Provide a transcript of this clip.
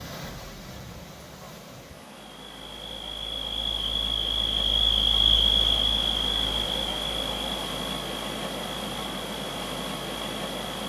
(no speech)